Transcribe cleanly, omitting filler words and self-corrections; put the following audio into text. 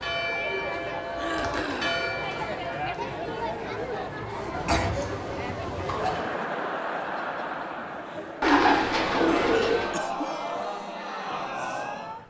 (no speech)